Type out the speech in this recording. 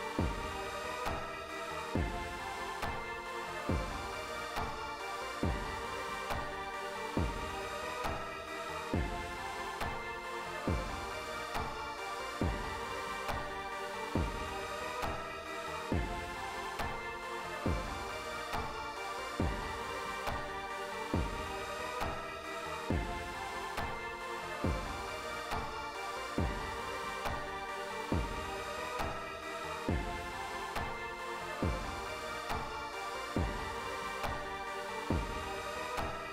(no speech)